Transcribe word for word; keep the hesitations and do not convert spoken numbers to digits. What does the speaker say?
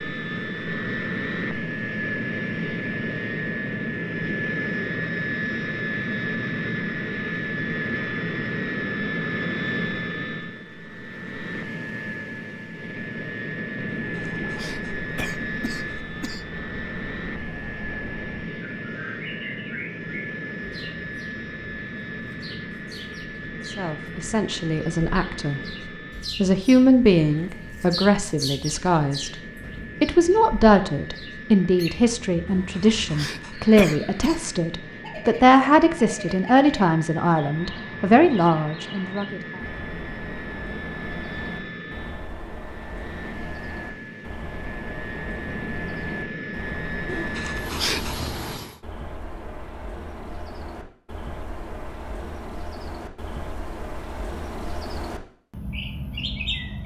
Essentially as an actor, as a human being aggressively disguised. It was not doubted, indeed history and tradition clearly attested, that there had existed in early times in Ireland a very large and rugged house.